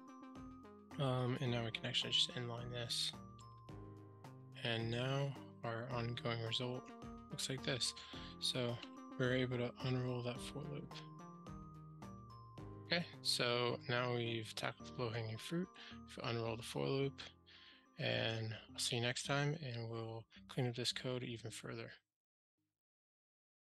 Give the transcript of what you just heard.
And now we can actually just inline this. And now our ongoing result looks like this. So we're able to unroll that for loop. Okay, so now we've tackled the low-hanging fruit. We've unrolled the for loop, and I'll see you next time, and we'll clean up this code even further.